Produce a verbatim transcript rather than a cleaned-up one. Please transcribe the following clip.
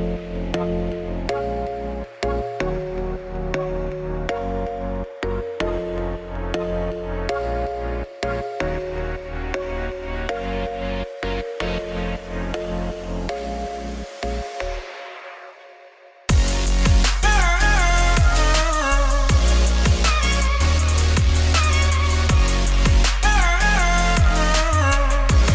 (no speech)